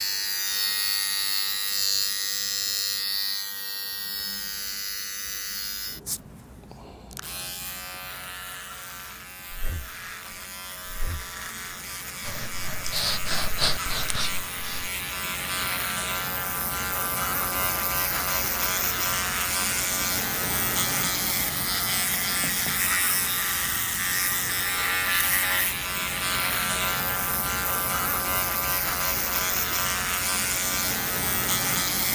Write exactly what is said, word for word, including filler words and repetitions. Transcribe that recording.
(no speech)